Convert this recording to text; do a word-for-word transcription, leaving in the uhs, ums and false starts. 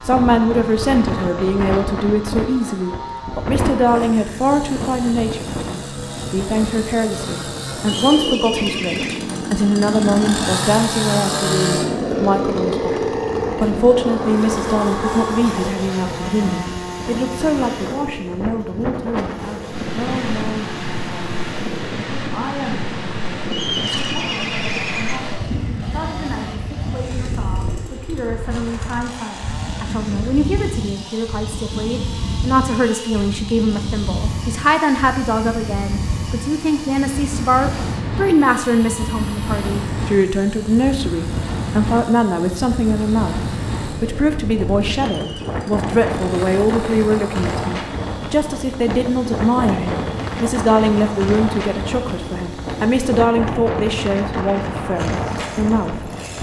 Some man would have resented her being able to do it so easily, but Mister Darling had far too fine a nature for him. He thanked her carelessly, and once forgot his rage, and in another moment was dancing around the room with Michael on his back. But unfortunately Missus Darling could not read it hanging out the window. It looked so like the washing and no, the whole time out. No, no. I am. About the night, he sits waiting in the car. The Peter suddenly timed silent. I told him, when you give it to me, he replied stiffly. Not to hurt his feelings, she gave him a thimble. He tied the unhappy dog up again. But do you think Nana ceased to bark? Bring Master and Missus home from the party. She returned to the nursery and found Nana with something in her mouth, which proved to be the boy's shadow. It was dreadful the way all the three were looking at him, just as if they did not admire him. Missus Darling left the room to get a chocolate for him, and Mister Darling thought this showed the warmth of fur. Her mouth